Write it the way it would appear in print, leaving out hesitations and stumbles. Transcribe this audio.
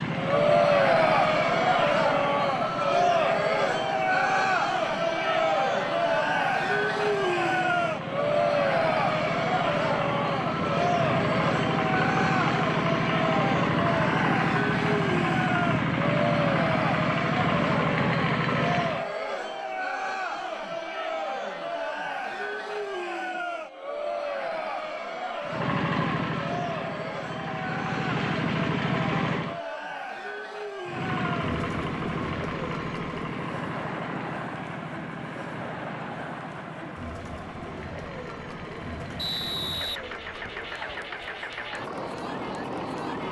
(no speech)